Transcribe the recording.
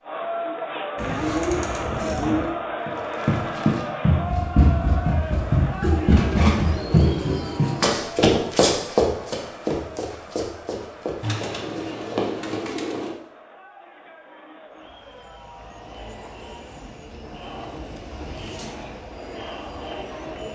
(no speech)